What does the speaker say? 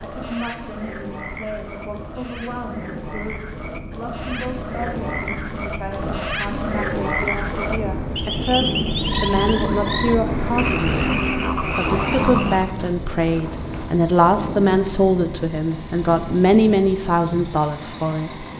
Nothing in my head was overwhelmed with lost in those At first, the man would not hear of parting, but the skipper begged and prayed, and at last the man sold it to him and got many $1,000 for it.